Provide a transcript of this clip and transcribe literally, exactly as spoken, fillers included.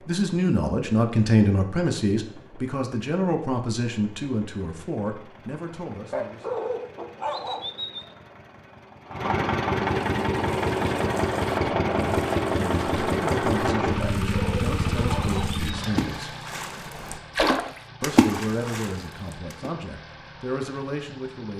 This is new knowledge not contained in our premises because the general proposition two and two are four never told us that it was... Firstly, wherever there is a complex object, there is a relation which relates